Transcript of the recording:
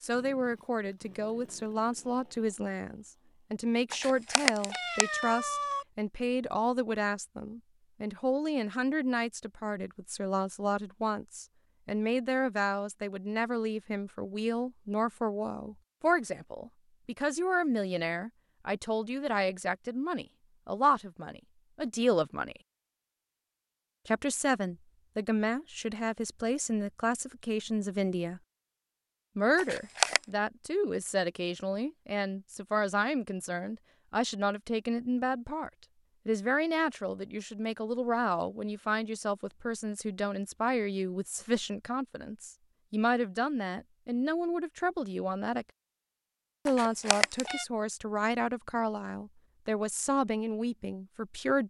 So they were accorded to go with Sir Launcelot to his lands, and to make short tale, they trussed and paid all that would ask them. And wholly 100 knights departed with Sir Launcelot at once, and made their avows they would never leave him for weal nor for woe. For example, because you are a millionaire, I told you that I exacted money, a lot of money, a deal of money. Chapter 7. The Gamin should have his place in the classifications of India. Murder. That, too, is said occasionally, and, so far as I am concerned, I should not have taken it in bad part. It is very natural that you should make a little row when you find yourself with persons who don't inspire you with sufficient confidence. You might have done that, and no one would have troubled you on that account. Sir Launcelot took his horse to ride out of Carlisle. There was sobbing and weeping, for pure